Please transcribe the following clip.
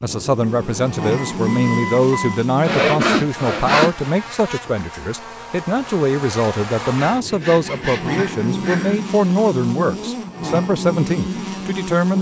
as the Southern representatives were mainly those who denied the constitutional power to make such expenditures, it naturally resulted that the mass of those appropriations were made for Northern works. December 17th, to determine